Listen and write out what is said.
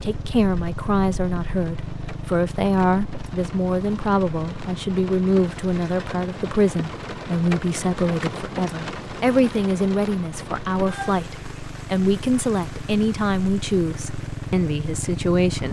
Take care my cries are not heard, for if they are, it is more than probable I should be removed to another part of the prison, and we be separated forever. Everything is in readiness for our flight, and we can select any time we choose. Envy his situation.